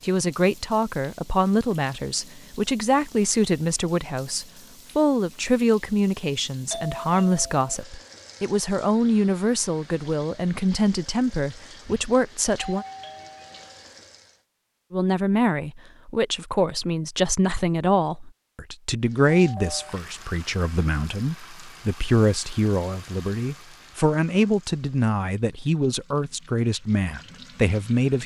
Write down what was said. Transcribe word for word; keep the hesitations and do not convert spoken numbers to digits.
He was a great talker upon little matters, which exactly suited Mister Woodhouse, full of trivial communications and harmless gossip. It was her own universal goodwill and contented temper which worked such one. Will never marry, which of course means just nothing at all. To degrade this first preacher of the mountain, the purest hero of liberty, for unable to deny that he was earth's greatest man, they have made of